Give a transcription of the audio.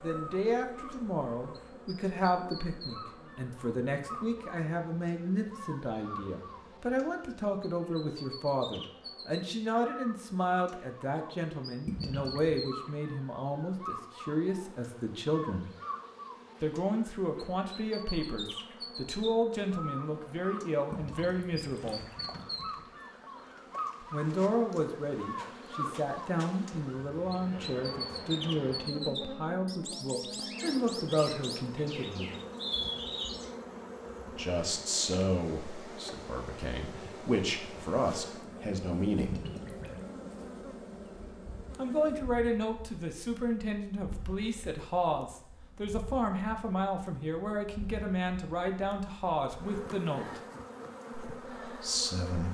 Then day after tomorrow, we could have the picnic. And for the next week, I have a magnificent idea. But I want to talk it over with your father. And she nodded and smiled at that gentleman in a way which made him almost as curious as the children. They're going through a quantity of papers. The two old gentlemen look very ill and very miserable. When Dora was ready, she sat down in the little armchair that stood near a table piled with books and looked about her contentedly. Just so, said Barbicane, which, for us, has no meaning. I'm going to write a note to the superintendent of police at Hawes. There's a farm half a mile from here where I can get a man to ride down to Hawes with the note. 7